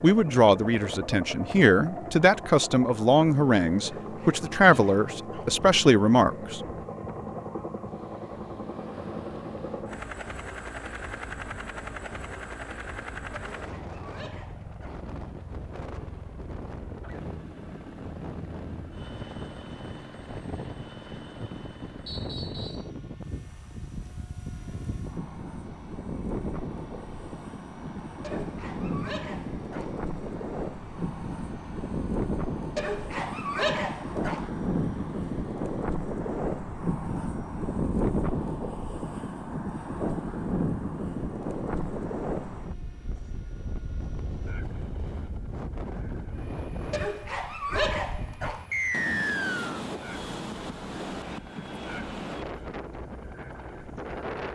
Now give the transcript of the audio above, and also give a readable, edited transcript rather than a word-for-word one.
We would draw the reader's attention here to that custom of long harangues which the traveler especially remarks.